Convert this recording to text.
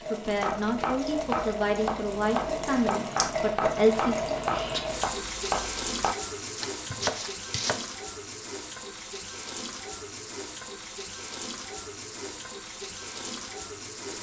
prepared not only for providing for a wife and family, but for Elsie too.